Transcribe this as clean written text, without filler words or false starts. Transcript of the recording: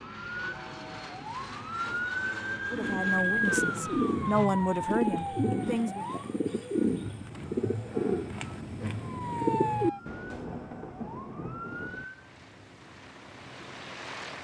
Would have had no witnesses. No one would have heard him. Things would...